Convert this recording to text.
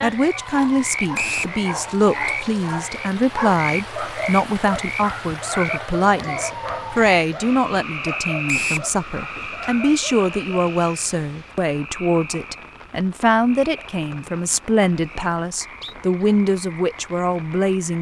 At which kindly speech the beast looked pleased and replied, not without an awkward sort of politeness, "Pray do not let me detain you from supper, and be sure that you are well served." Way towards it, and found that it came from a splendid palace, the windows of which were all blazing